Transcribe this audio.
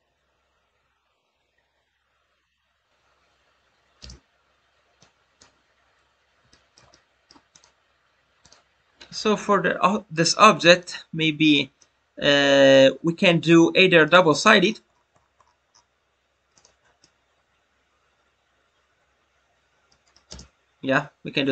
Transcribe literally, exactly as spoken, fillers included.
So for the, uh, this object, maybe uh, we can do either double-sided yeah we can do